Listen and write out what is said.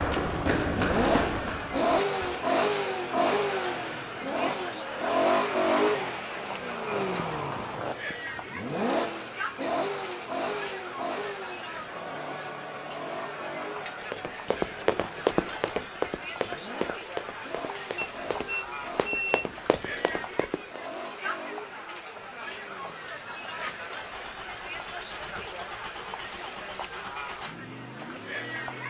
(no speech)